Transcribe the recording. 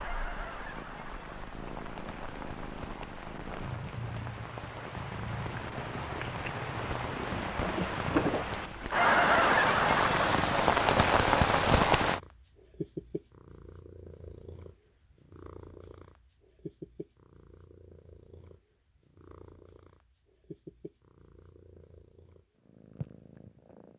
(no speech)